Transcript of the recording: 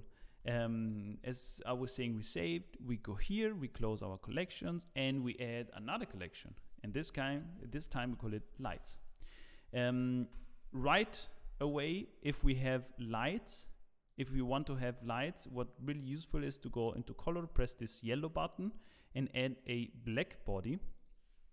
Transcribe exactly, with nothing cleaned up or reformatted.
Um, as I was saying, we saved, we go here, we close our collections, and we add another collection. And this time, this time we call it lights. Um, right away, if we have lights, if we want to have lights, what really useful is to go into color, press this yellow button and add a black body.